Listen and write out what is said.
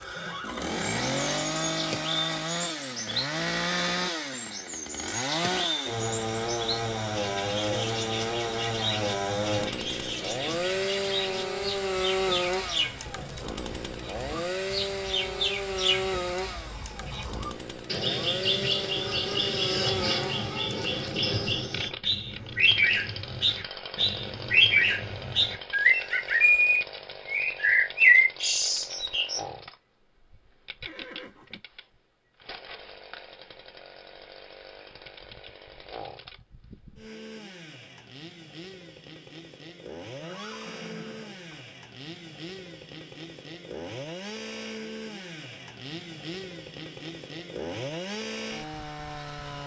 (no speech)